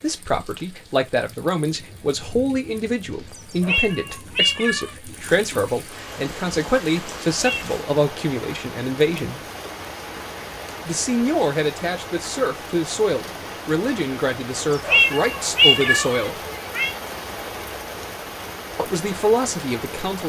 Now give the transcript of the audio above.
This property, like that of the Romans, was wholly individual, independent, exclusive, transferable, and consequently susceptible of accumulation and invasion. The seigneur had attached the serf to the soil. Religion granted the serf rights over the soil. What was the philosophy of the Council